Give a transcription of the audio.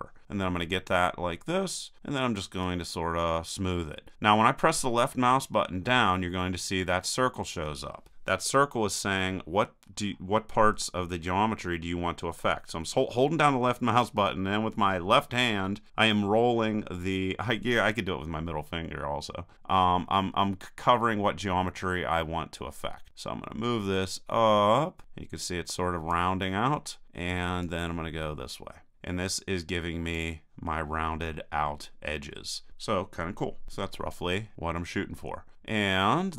And then I'm going to get that like this, and then I'm just going to sort of smooth it. Now when I press the left mouse button down, you're going to see that circle shows up. That circle is saying what parts of the geometry do you want to affect. So I'm holding down the left mouse button, and with my left hand I am rolling the, I could do it with my middle finger also. I'm covering what geometry I want to affect. So I'm going to move this up. You can see it's sort of rounding out, and then I'm going to go this way. And this is giving me my rounded out edges. So kind of cool. So that's roughly what I'm shooting for. And